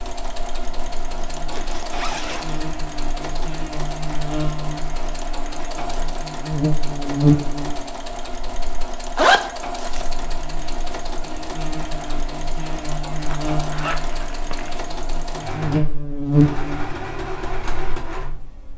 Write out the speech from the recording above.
(no speech)